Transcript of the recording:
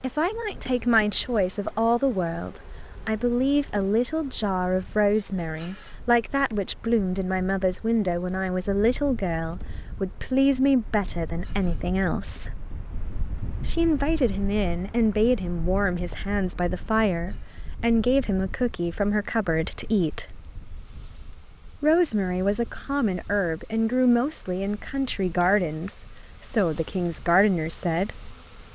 If I might take my choice of all the world, I believe a little jar of rosemary, like that which bloomed in my mother's window when I was a little girl, would please me better than anything else." She invited him in and bade him warm his hands by the fire, and gave him a cookie from her cupboard to eat. Rosemary was a common herb and grew mostly in country gardens, so the king's gardeners said.